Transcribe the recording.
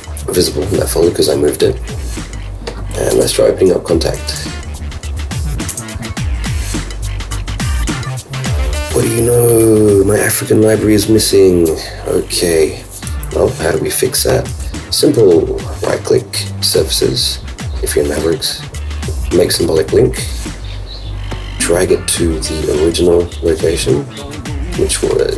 visible in that folder because I moved it. And let's try opening up Contact. What do you know? My African library is missing. Okay, well, how do we fix that? Simple, right-click, Surfaces, if you're in Mavericks, make symbolic link, drag it to the original location, which was